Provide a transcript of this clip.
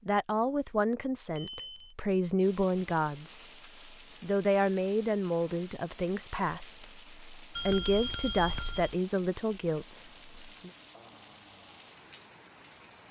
that all with one consent praise newborn gods, though they are made and molded of things past, and give to dust that is a little guilt,